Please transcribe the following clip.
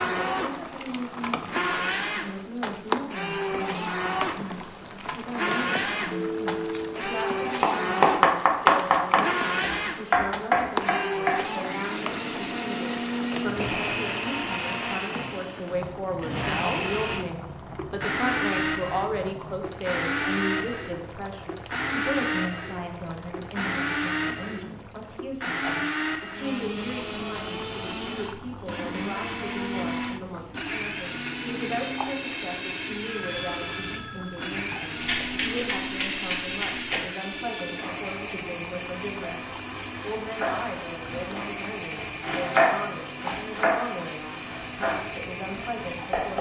To way forward now, wheeled in, but the front ranks were already close there and resisted the pressure. The bulletin inside Gillingham in the Register of Angels must hear something. It seemed an eerie quietness to the eager people while they locked the door and the monks chanted. It was about to take a step which he knew would arouse the deep indignation. He would have to encounter much that was unpleasant before he could win her forgiveness. Old men died when they read his rebellion. They are strong and simple as a long way off. Much that was unpleasant before